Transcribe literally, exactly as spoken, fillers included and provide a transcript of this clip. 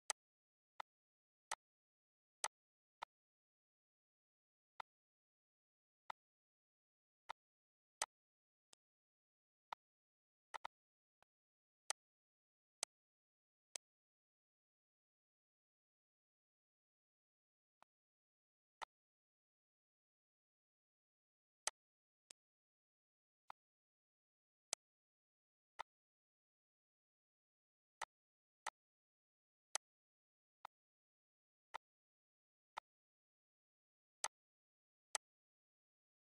(no speech)